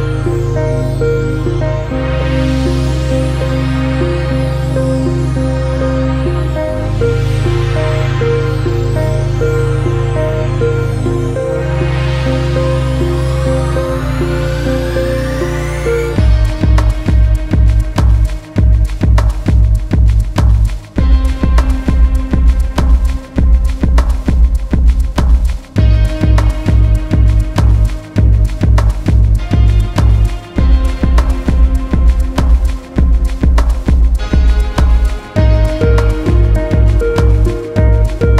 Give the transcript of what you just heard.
(no speech)